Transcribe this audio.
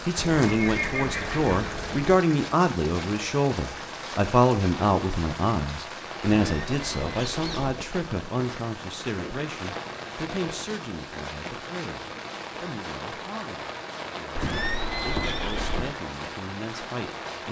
He turned and went towards the door, regarding me oddly over his shoulder. I followed him out with my eyes, and as I did so, by some odd trick of unconscious cerebration, there came surging into my head the phrase, "The New World Order." I asked him, his voice stamping me from an immense height,